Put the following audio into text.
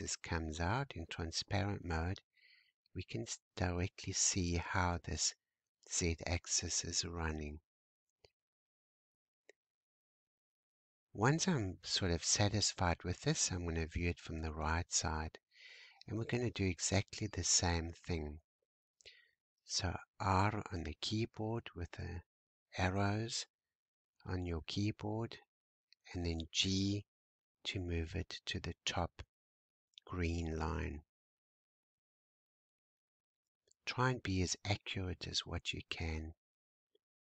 this comes out in transparent mode, we can directly see how this Z-axis is running. Once I'm sort of satisfied with this, I'm going to view it from the right side, and we're going to do exactly the same thing. So R on the keyboard with the arrows on your keyboard, and then G to move it to the top green line. Try and be as accurate as what you can.